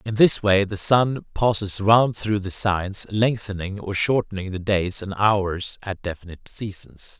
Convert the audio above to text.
In this way, the sun passes round through the signs, lengthening or shortening the days and hours at definite seasons.